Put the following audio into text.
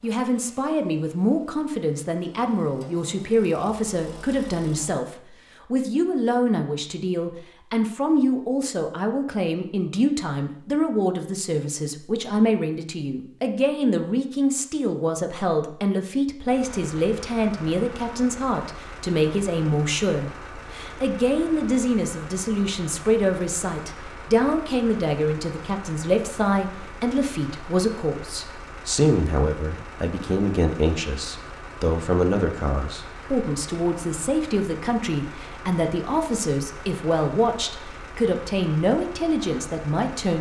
You have inspired me with more confidence than the Admiral, your superior officer, could have done himself. With you alone I wish to deal, and from you also I will claim, in due time, the reward of the services which I may render to you." Again the reeking steel was upheld, and Lafitte placed his left hand near the captain's heart to make his aim more sure. Again the dizziness of dissolution spread over his sight. Down came the dagger into the captain's left thigh, and Lafitte was a corpse. Soon, however, I became again anxious, though from another cause. Importance towards the safety of the country, and that the officers, if well watched, could obtain no intelligence that might turn